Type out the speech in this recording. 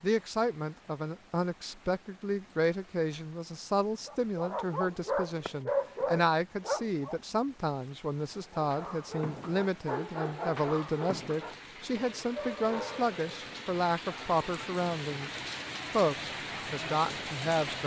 The excitement of an unexpectedly great occasion was a subtle stimulant to her disposition, and I could see that sometimes when Mrs. Todd had seemed limited and heavily domestic, she had simply grown sluggish for lack of proper surroundings. Folks has got to have